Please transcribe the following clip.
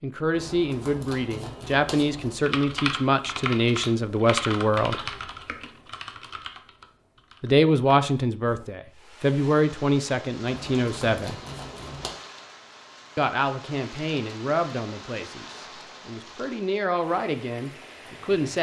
In courtesy and good breeding, Japanese can certainly teach much to the nations of the Western world. The day was Washington's birthday, February 22nd, 1907. Got out of the campaign and rubbed on the places. It was pretty near all right again. You couldn't say